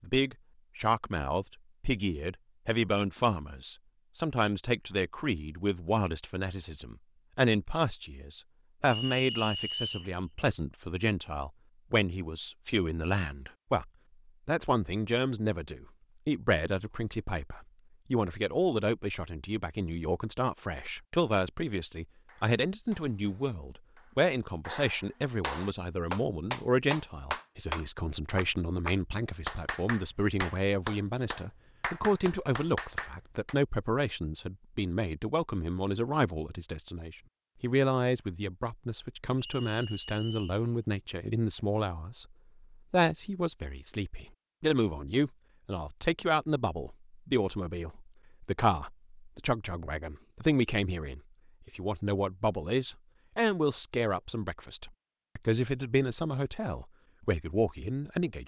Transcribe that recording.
Big, shark-mouthed, pig-eared, heavy-boned farmers sometimes take to their creed with wildest fanaticism, and in past years have made life excessively unpleasant for the Gentile when he was few in the land. Well, that's one thing germs never do. Eat bread out of crinkly paper. You want to forget all the dope they shot into you back in New York and start fresh. 12 hours previously, I had entered into a new world, where in conversation everyone was either a Mormon or a Gentile. His earliest concentration on the main plank of his platform, the spiriting away of William Bannister, had caused him to overlook the fact that no preparations had been made to welcome him on his arrival at his destination. He realized, with the abruptness which comes to a man who stands alone with nature in the small hours, that he was very sleepy. Get a move on, you, and I'll take you out in the bubble, the automobile, the car, the chug-chug wagon, the thing we came here in, if you want to know what bubble is, and we'll scare up some breakfast. Because if it had been a summer hotel, where he could walk in and engage